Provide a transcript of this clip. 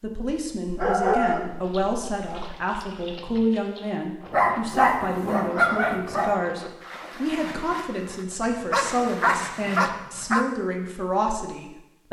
The policeman was again a well-set-up, affable, cool young man who sat by the window smoking cigars. We had confidence in Cypher's sullenness and smoldering ferocity,